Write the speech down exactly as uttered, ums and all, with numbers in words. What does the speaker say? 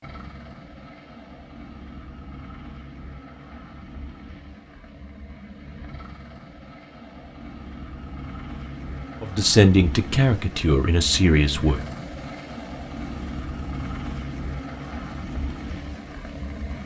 Of descending to caricature in a serious work.